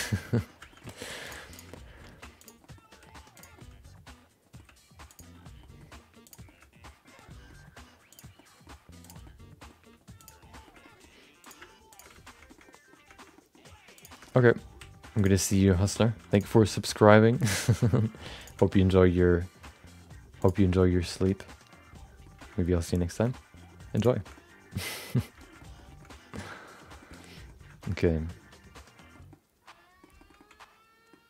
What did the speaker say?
Okay, I'm gonna see you, Hustler. Thank you for subscribing. Hope you enjoy your sleep. Maybe I'll see you next time. Enjoy. Okay.